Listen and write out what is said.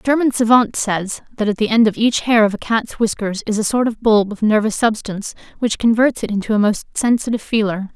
German savant says that at the end of each hair of a cat's whiskers is a sort of bulb of nervous substance which converts it into a most sensitive feeler.